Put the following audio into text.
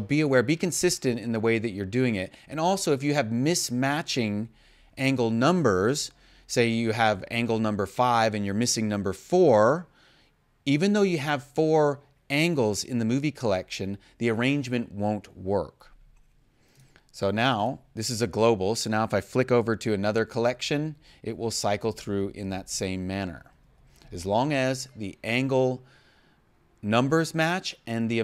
Be aware, be consistent in the way that you're doing it. And also, if you have mismatching angle numbers, say you have angle number 5 and you're missing number 4, even though you have 4 angles in the movie collection, the arrangement won't work. So now, this is a global, so now if I flick over to another collection, it will cycle through in that same manner. As long as the angle numbers match and the